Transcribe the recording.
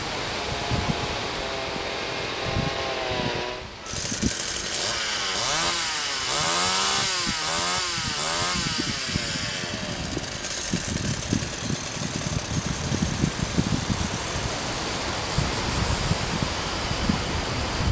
(no speech)